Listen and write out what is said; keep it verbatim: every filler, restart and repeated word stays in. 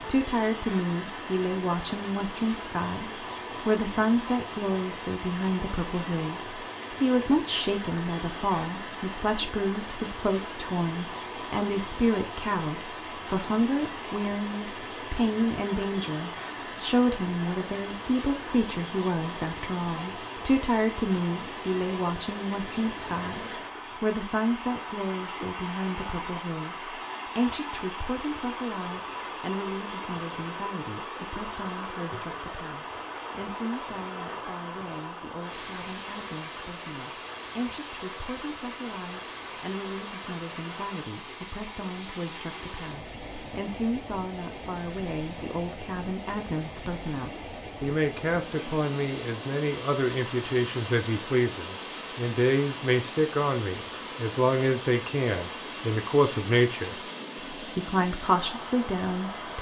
Too tired to move, he lay watching the western sky, where the sun set gloriously behind the purple hills. He was much shaken by the fall, his flesh bruised, his clothes torn, and his spirit cowed, for hunger, weariness, pain, and danger showed him what a very feeble creature he was after all. Too tired to move, he lay watching the western sky, where the sun set gloriously behind the purple hills. Anxious to report himself alive and relieve his mother's anxiety, he pressed on till he struck the path, and soon saw not far away the old cabin Abner had spoken of. Anxious to report himself alive and relieve his mother's anxiety, he pressed on till he struck the path, and soon saw not far away the old cabin Abner had spoken of. He may cast upon me as many other imputations as he pleases, and they may stick on me as long as they can in the course of nature. He climbed cautiously down